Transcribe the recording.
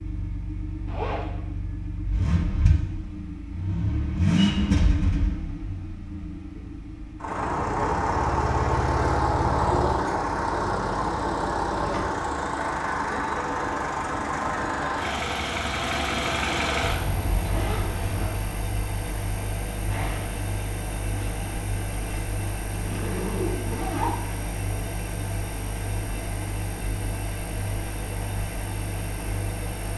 (no speech)